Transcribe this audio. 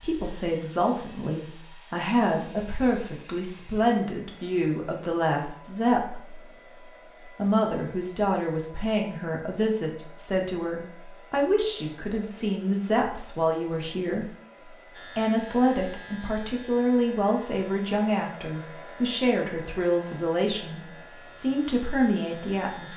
People say exultantly, "I had a perfectly splendid view of the last Zepp." A mother whose daughter was paying her a visit said to her, "I wish you could have seen the Zepps while you were here." An athletic and particularly well favoured young actor, who shared her thrills of elation, seemed to permeate the atmosphere.